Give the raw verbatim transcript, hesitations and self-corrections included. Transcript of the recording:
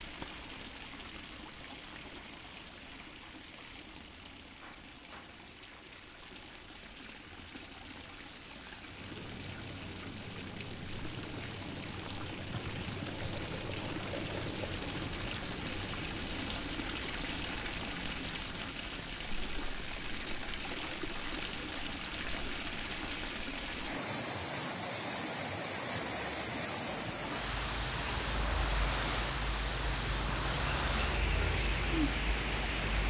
(no speech)